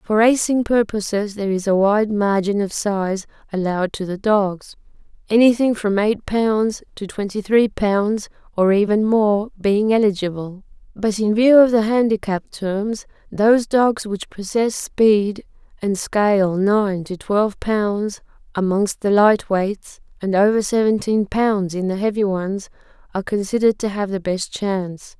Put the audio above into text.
For racing purposes, there is a wide margin of size allowed to the dogs, anything from 8 pounds to 23 pounds or even more being eligible. But in view of the handicap terms, those dogs which possess speed and scale 9 to 12 pounds amongst the lightweights and over 17 pounds in the heavy ones are considered to have the best chance.